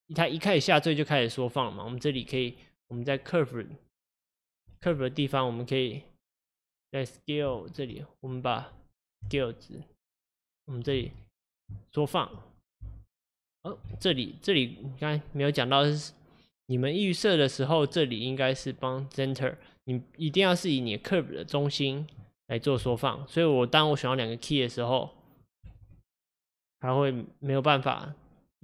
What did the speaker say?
它一开始下坠就开始缩放了嘛。我们这里可以，我们在 curve 的地方，我们可以在 scale 这里，我们把 scale 值，我们这里缩放。哦，这里你看没有讲到是你们预设的时候，这里应该是帮 center， 你一定要是以你的 curve 的中心来做缩放。所以当我选到2个 key 的时候，它会没有办法